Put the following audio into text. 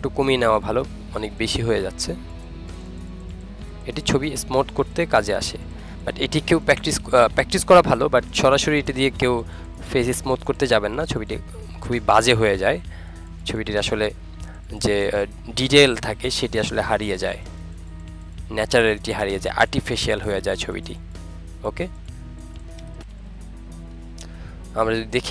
একটু কমিয়ে নেওয়া ভালো, অনেক বেশি হয়ে যাচ্ছে। এটি ছবি স্মুথ করতে কাজে আসে, বাট এটি কেউ প্র্যাকটিস করা ভালো, বাট সরাসরি এটি দিয়ে কেউ ফেস স্মুথ করতে যাবেন না, ছবিটি খুবই বাজে হয়ে যায়। ছবিটির আসলে যে ডিটেল থাকে সেটি আসলে হারিয়ে যায়, ন্যাচারালিটি হারিয়ে যায়, আর্টিফিশিয়াল হয়ে যায় ছবিটি। ওকে, আমরা যদি দেখি